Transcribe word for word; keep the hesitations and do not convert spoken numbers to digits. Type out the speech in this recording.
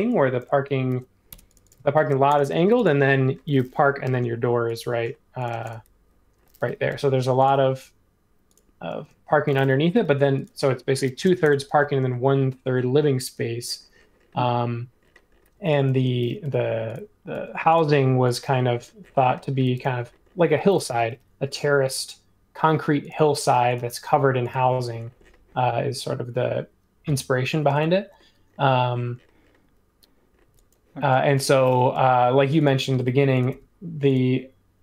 where the parking the parking lot is angled, and then you park, and then your door is right uh, right there. So there's a lot of of parking underneath it, but then so it's basically two thirds parking and then one third living space. Um, and the the the housing was kind of thought to be kind of like a hillside, a terraced concrete hillside that's covered in housing uh, is sort of the inspiration behind it. Um, okay. uh, and so, uh, like you mentioned at the beginning, the